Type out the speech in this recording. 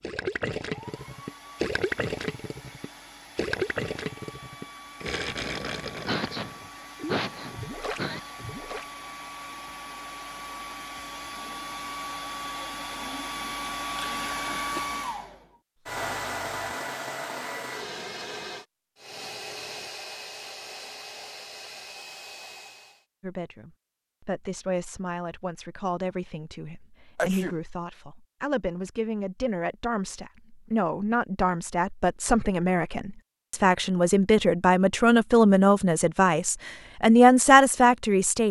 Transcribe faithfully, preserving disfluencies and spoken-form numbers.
Her bedroom. But Thistroy's smile at once recalled everything to him, and he grew thoughtful. Alabin was giving a dinner at Darmstadt. No, not Darmstadt, but something American. His faction was embittered by Matrona Filimonovna's advice, and the unsatisfactory state